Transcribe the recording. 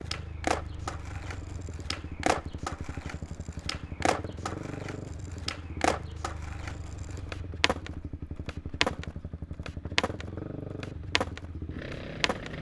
(no speech)